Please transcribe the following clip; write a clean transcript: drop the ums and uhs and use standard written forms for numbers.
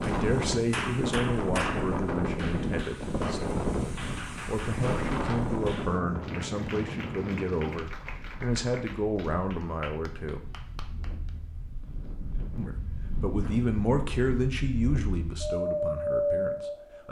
I dare say he has only walked further than she intended, he said. Or perhaps she came to a burn or someplace she couldn't get over and has had to go around a mile or two. But with even more care than she usually bestowed upon her appearance,